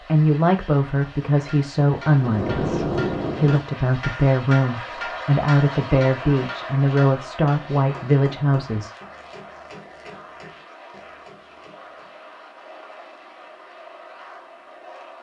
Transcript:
And you like Beaufort because he's so unlike us. He looked about the bare room, and out at the bare beach and the row of stark white village houses.